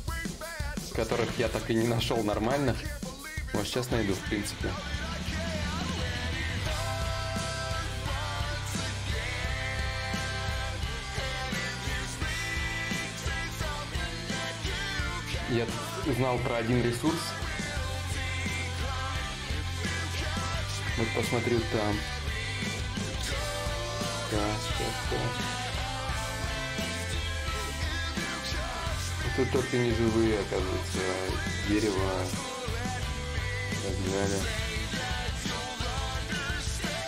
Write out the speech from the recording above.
которых я так и не нашел нормальных. Вот сейчас найду, в принципе. Я узнал про один ресурс. Вот посмотрю там. Так. Тут только неживые, оказывается, дерево и так далее.